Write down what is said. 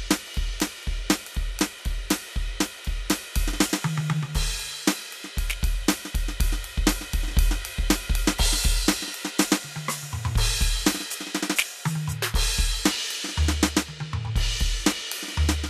(no speech)